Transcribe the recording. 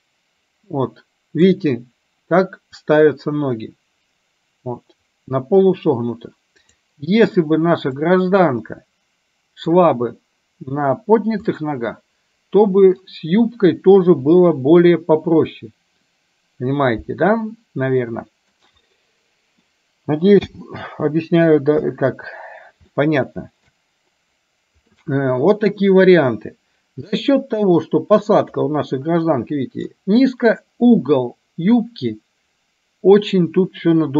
Вот, видите, как ставятся ноги. Вот, на полусогнутых. Если бы наша гражданка шла бы на поднятых ногах, то бы с юбкой тоже было более попроще. Понимаете, да? Наверное. Надеюсь, объясняю, да, как понятно. Вот такие варианты. За счет того, что посадка у нашей гражданки, видите, низко, угол юбки, очень тут все надувается.